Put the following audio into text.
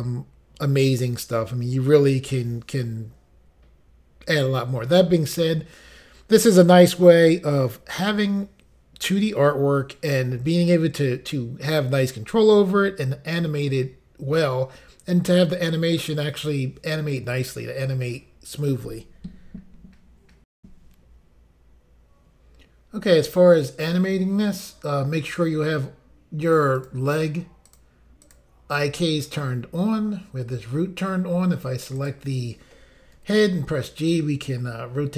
amazing stuff. I mean, you really can add a lot more. That being said, this is a nice way of having 2D artwork and being able to have nice control over it and animate it well, and to have the animation actually animate nicely, to animate smoothly. Okay, as far as animating this, make sure you have your leg IKs turned on, with this root turned on. If I select the head and press G, we can rotate